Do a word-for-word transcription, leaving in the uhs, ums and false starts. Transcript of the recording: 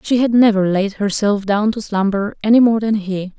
She had never laid herself down to slumber any more than he.